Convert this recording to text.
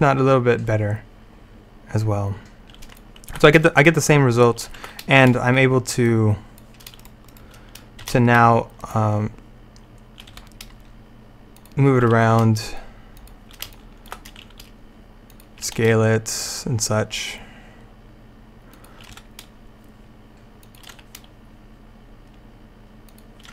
not a little bit better as well. So I get the same results, and I'm able to now move it around, scale it and such.